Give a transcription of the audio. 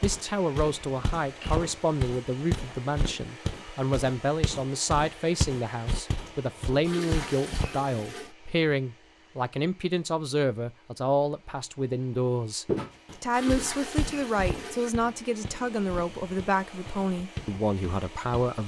This tower rose to a height corresponding with the roof of the mansion, and was embellished on the side facing the house with a flamingly gilt dial, peering like an impudent observer at all that passed within doors. Tad moved swiftly to the right so as not to get a tug on the rope over the back of the pony. The one who had a power of